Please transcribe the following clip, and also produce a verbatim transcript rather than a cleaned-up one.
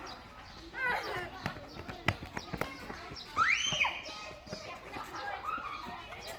(no speech)